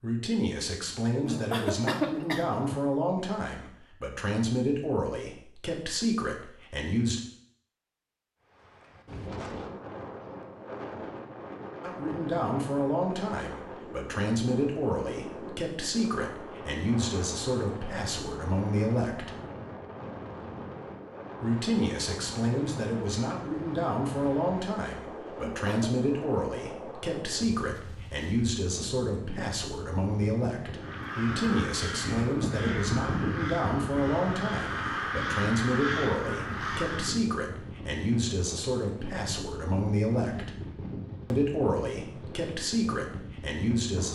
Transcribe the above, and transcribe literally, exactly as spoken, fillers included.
Rutinius explains that it was not written down for a long time, but transmitted orally, kept secret, and used not written down for a long time, but transmitted orally, kept secret, and used as a sort of password among the elect. Rutinius explains that it was not written down for a long time, but transmitted orally, kept secret, and used as a sort of password among the elect. Rutinius explains that it was not written down for a long time, but transmitted orally, kept secret, and used as a sort of password among the elect. Orally, kept secret, and used as